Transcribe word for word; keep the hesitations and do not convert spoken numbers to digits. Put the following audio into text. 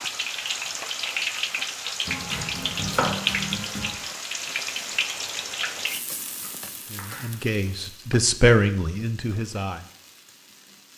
And gazed despairingly into his eye.